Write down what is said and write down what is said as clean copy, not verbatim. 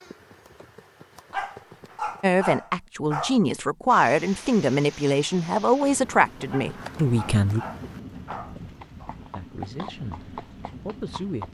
Nerve and actual genius required in finger manipulation have always attracted me. We can... Acquisition. Or pursue it.